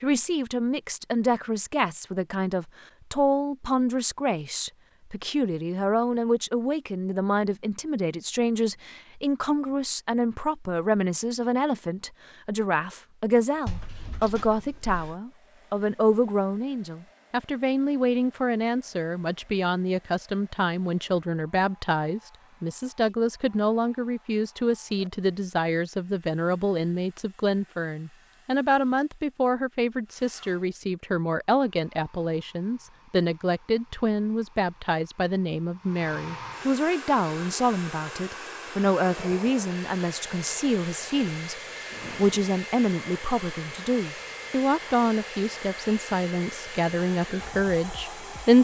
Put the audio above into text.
He received her mixed and decorous guests with a kind of tall ponderous grace, peculiarly her own, and which awakened in the mind of intimidated strangers incongruous and improper reminiscences of an elephant, a giraffe, a gazelle, of a Gothic tower, of an overgrown angel. After vainly waiting for an answer, much beyond the accustomed time when children are baptized, Mrs. Douglas could no longer refuse to accede to the desires of the venerable inmates of Glenfern, and about a month before her favored sister received her more elegant appellations, the neglected twin was baptized by the name of Mary. He was very dull and solemn about it, for no earthly reason unless to conceal his feelings, which is an eminently proper thing to do. She walked on a few steps in silence, gathering up her courage. Then